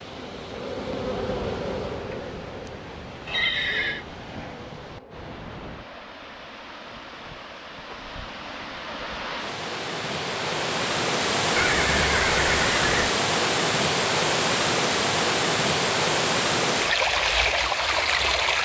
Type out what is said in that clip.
(no speech)